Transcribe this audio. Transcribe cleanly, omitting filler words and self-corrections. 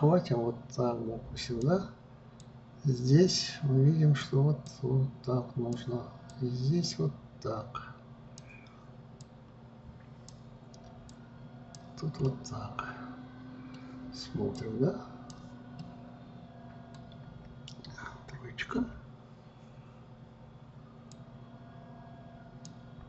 А вот так, допустим, да? Здесь мы видим, что вот так нужно. И здесь вот так. Тут вот так. Смотрим, да? Троечка.